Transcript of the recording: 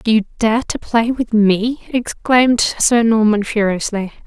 "You dare to play with me?" exclaimed Sir Norman furiously.